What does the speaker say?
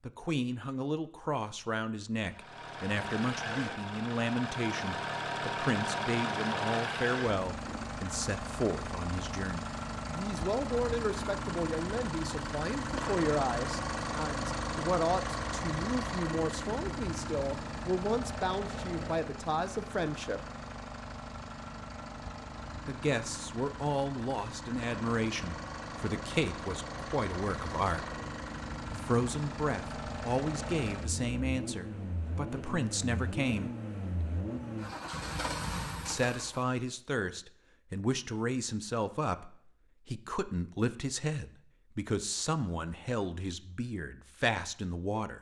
The queen hung a little cross round his neck. Then after much weeping and lamentation, the prince bade them all farewell and set forth on his journey. These well-born and respectable young men be so pliant before your eyes, and what ought to move you more strongly still, were once bound to you by the ties of friendship. The guests were all lost in admiration, for the cake was quite a work of art. The frozen breath always gave the same answer, but the prince never came. Satisfied his thirst and wished to raise himself up, he couldn't lift his head, because someone held his beard fast in the water.